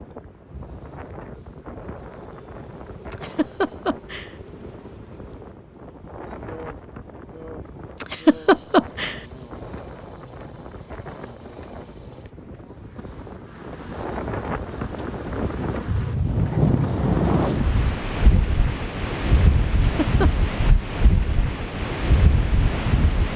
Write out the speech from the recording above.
(no speech)